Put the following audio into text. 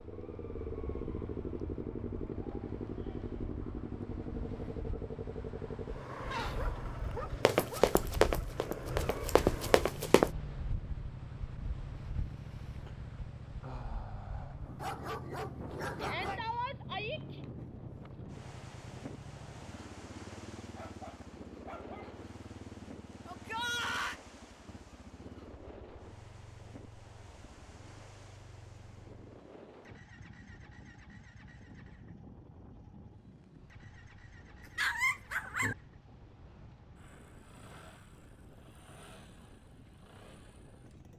(no speech)